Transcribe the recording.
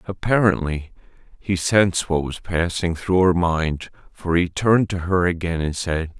Apparently, he sensed what was passing through her mind, for he turned to her again and said,